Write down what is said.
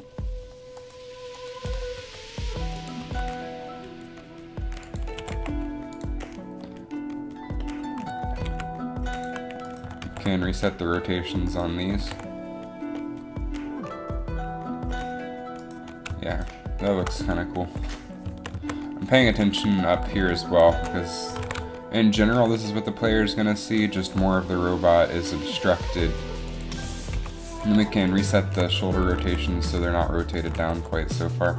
Can reset the rotations on these. Yeah, that looks kind of cool. I'm paying attention up here as well, because in general this is what the player is going to see, just more of the robot is obstructed. And then we can reset the shoulder rotations so they're not rotated down quite so far.